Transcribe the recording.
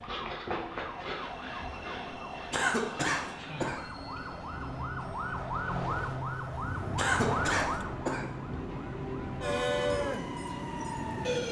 (no speech)